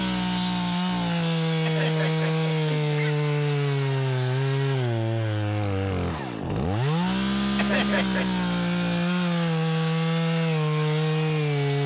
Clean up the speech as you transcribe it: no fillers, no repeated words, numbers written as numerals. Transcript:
(no speech)